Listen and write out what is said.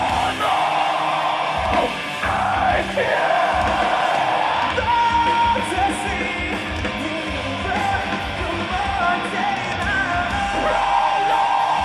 (no speech)